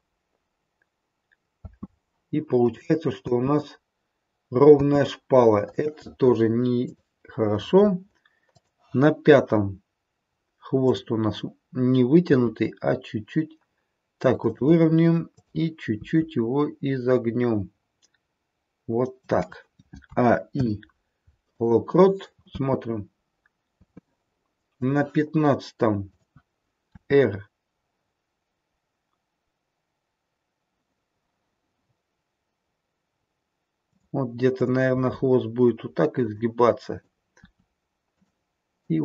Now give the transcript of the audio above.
И получается, что у нас ровная шпала. Это тоже не хорошо. На пятом хвост у нас не вытянутый, а чуть-чуть так вот выровняем и чуть-чуть его изогнем. Вот так. И локрот смотрим. На 15-м R. Вот где-то, наверное, хвост будет вот так изгибаться.